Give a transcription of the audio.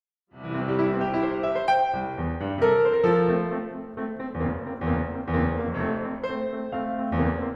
(no speech)